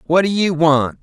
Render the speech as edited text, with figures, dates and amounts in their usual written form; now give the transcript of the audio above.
What do you want?